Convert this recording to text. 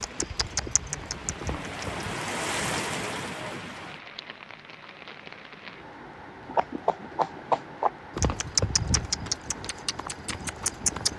(no speech)